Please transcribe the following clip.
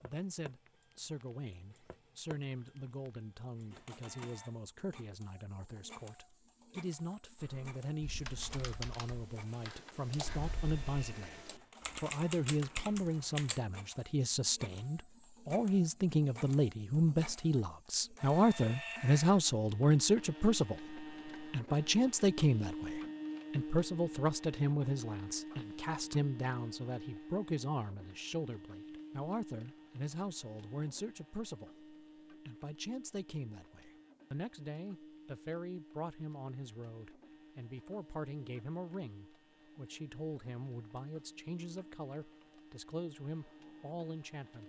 Then said Sir Gawain, surnamed the Golden-Tongued because he was the most courteous knight in Arthur's court, "It is not fitting that any should disturb an honourable knight from his thought unadvisedly, for either he is pondering some damage that he has sustained, or he is thinking of the lady whom best he loves." Now Arthur and his household were in search of Percival, and by chance they came that way. And Percival thrust at him with his lance, and cast him down so that he broke his arm and his shoulder blade. Now Arthur and his household were in search of Percival, and by chance they came that way. The next day the fairy brought him on his road, and before parting gave him a ring, which she told him would by its changes of color disclose to him all enchantment